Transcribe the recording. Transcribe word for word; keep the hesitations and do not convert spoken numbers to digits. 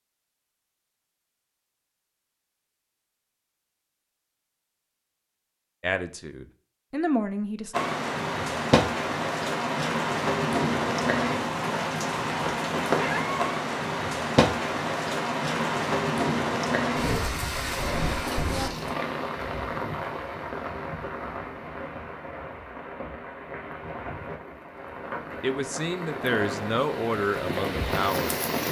Attitude. In the morning, he decided. It would seem that there is no order among the powers.